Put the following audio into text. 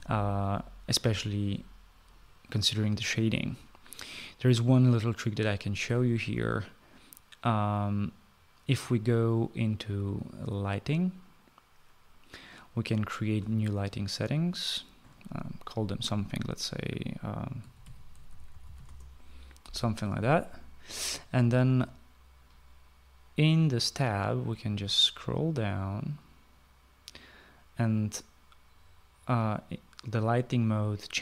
especially considering the shading. There is one little trick that I can show you here. If we go into lighting, we can create new lighting settings, call them something, let's say something like that. And then in this tab, we can just scroll down, and the lighting mode